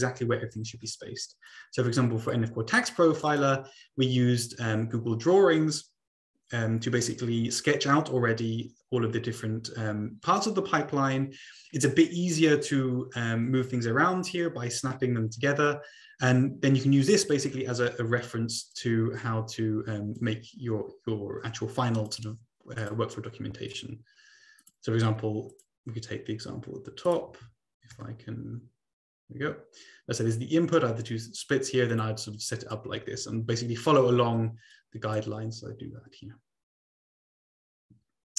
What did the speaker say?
exactly where everything should be spaced. So for example, for NF-Core Tax Profiler, we used Google Drawings to basically sketch out already all of the different parts of the pipeline. It's a bit easier to move things around here by snapping them together. And then you can use this basically as a reference to how to make your actual final sort of workflow documentation. So for example, we could take the example at the top. If I can, there we go. Let's say there's the input, I have the two splits here, then I'd sort of set it up like this and basically follow along the guidelines. So I do that here.